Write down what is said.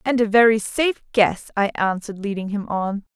"And a very safe guess," I answered, leading him on.